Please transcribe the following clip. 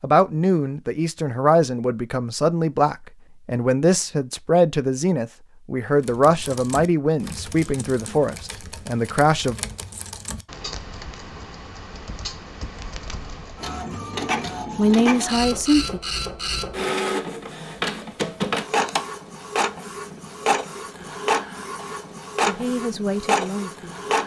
About noon, the eastern horizon would become suddenly black, and when this had spread to the zenith, we heard the rush of a mighty wind sweeping through the forest, and the crash of My name is Hyacinth. He has waited long.